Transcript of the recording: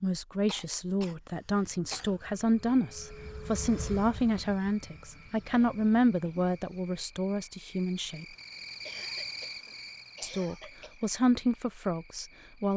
Most gracious lord, that dancing stork has undone us, for since laughing at her antics, I cannot remember the word that will restore us to human shape. Stork was hunting for frogs, while